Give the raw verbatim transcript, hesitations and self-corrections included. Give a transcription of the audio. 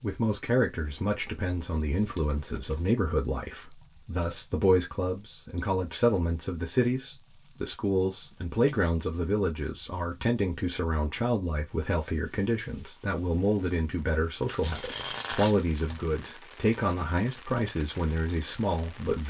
With most characters, much depends on the influences of neighborhood life. Thus, the boys' clubs and college settlements of the cities, the schools and playgrounds of the villages are tending to surround child life with healthier conditions that will mold it into better social habits. Qualities of goods take on the highest prices when there is a small but